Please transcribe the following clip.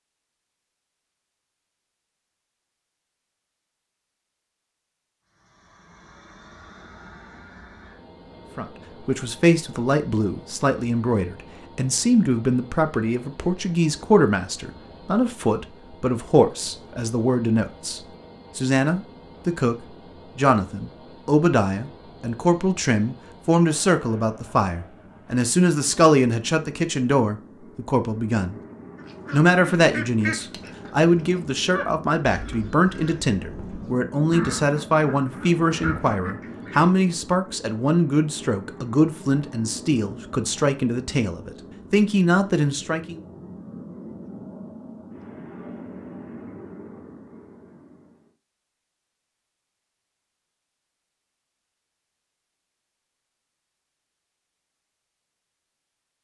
front, which was faced with a light blue, slightly embroidered, and seemed to have been the property of a Portuguese quartermaster, not of foot, but of horse, as the word denotes. Susanna, the cook, Jonathan, Obadiah, and Corporal Trim formed a circle about the fire, and as soon as the scullion had shut the kitchen door, the corporal begun. No matter for that, Eugenius. I would give the shirt off my back to be burnt into tinder, were it only to satisfy one feverish inquirer how many sparks at one good stroke a good flint and steel could strike into the tail of it. Think ye not that in striking...